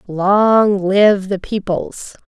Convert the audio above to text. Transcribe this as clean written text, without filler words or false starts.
Long live the peoples!